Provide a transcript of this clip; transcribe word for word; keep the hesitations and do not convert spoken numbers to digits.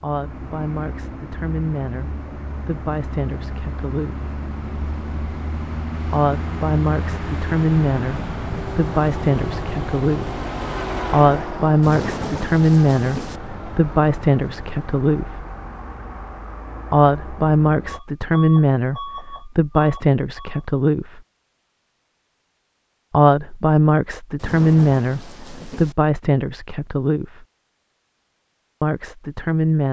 awed by Mark's determined manner, the bystanders kept aloof. Awed by Mark's determined manner, the bystanders kept aloof. Awed by Mark's determined manner, the bystanders kept aloof. Awed by Mark's determined manner, the bystanders kept aloof. Awed by Mark's determined manner, the bystanders kept aloof. Mark's determined manner